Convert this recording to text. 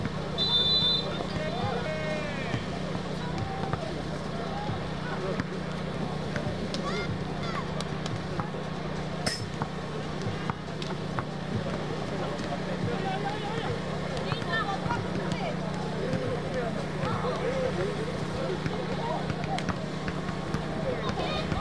(no speech)